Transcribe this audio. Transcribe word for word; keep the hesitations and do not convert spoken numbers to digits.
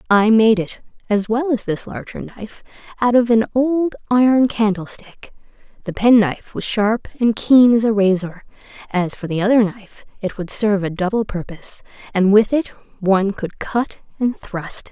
I made it, as well as this larger knife, out of an old iron candlestick. The penknife was sharp and keen as a razor. As for the other knife, it would serve a double purpose, and with it one could cut and thrust.